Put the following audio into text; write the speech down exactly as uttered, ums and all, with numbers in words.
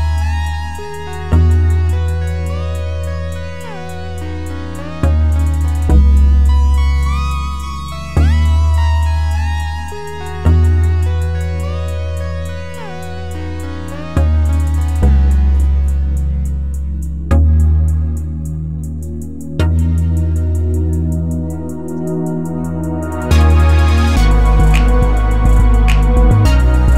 (no speech)